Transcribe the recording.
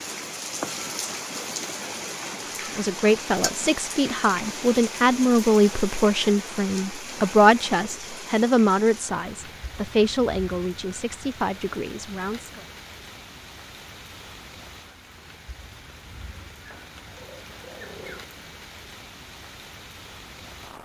Was a great fellow, 6 feet high, with an admirably proportioned frame, a broad chest, head of a moderate size, the facial angle reaching 65 degrees, round skull.